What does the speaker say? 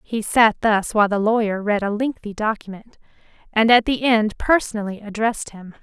He sat thus while the lawyer read a lengthy document, and at the end personally addressed him.